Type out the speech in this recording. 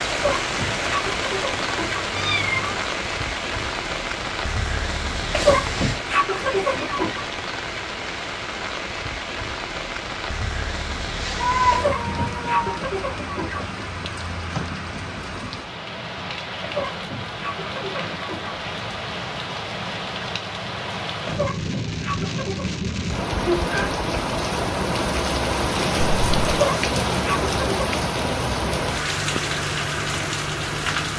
(no speech)